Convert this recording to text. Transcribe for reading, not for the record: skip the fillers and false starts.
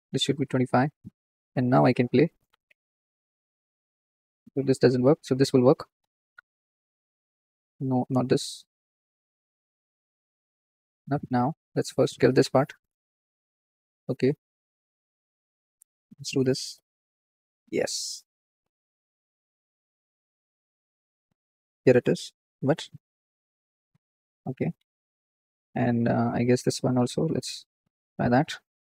This should be 25, and now I can play. If this doesn't work, so this will work. No, not this. Not now. Let's first kill this part. Okay. Let's do this. Yes. Here it is. But okay. And I guess this one also. Let's try that.